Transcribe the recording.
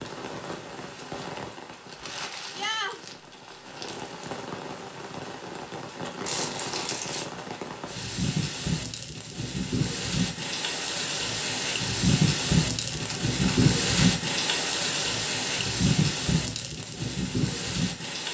(no speech)